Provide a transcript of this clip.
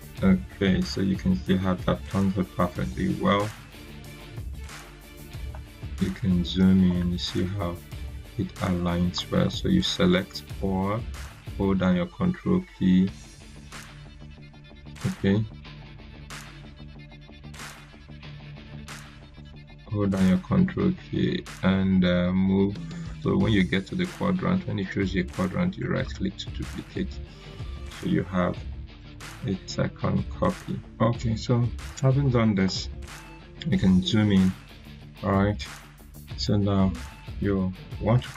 Okay, so you can see how that turns out perfectly well. You can zoom in and you see how it aligns well. So you select all, hold down your control key. Okay, hold down your control key and move. So when you get to the quadrant, when it shows you a quadrant, you right click to duplicate, so you have a second copy. Okay, so having done this, you can zoom in. All right, so now you want to